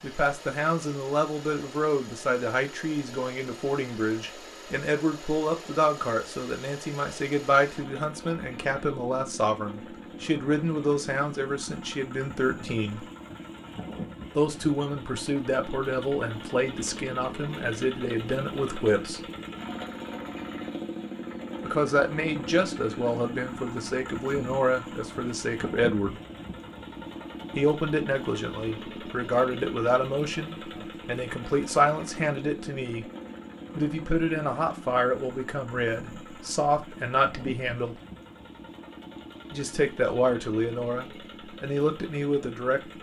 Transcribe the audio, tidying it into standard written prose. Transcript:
We passed the hounds in the level bit of road beside the high trees going into Fordingbridge, and Edward pulled up the dog cart so that Nancy might say goodbye to the huntsman and cap him the last sovereign. She had ridden with those hounds ever since she had been 13. Those two women pursued that poor devil and flayed the skin off him as if they had done it with whips. Because that may just as well have been for the sake of Leonora as for the sake of Edward. He opened it negligently, regarded it without emotion, and in complete silence handed it to me. But if you put it in a hot fire, it will become red, soft, and not to be handled. Just take that wire to Leonora. And he looked at me with a direct